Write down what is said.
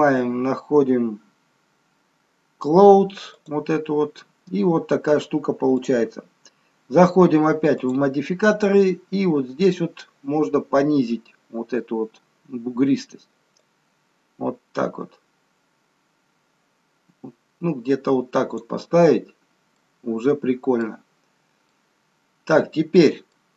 Находим Cloud, вот это вот, и вот такая штука получается. Заходим опять в модификаторы, и вот здесь вот можно понизить вот эту вот бугристость. Вот так вот. Ну, где-то вот так вот поставить, уже прикольно. Так, теперь